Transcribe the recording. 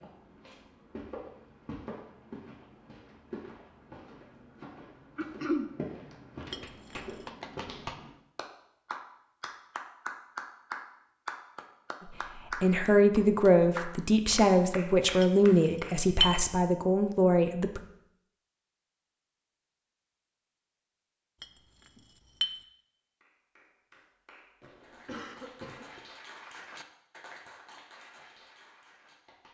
and hurried through the grove, the deep shadows of which were illuminated as he passed by the golden glory of the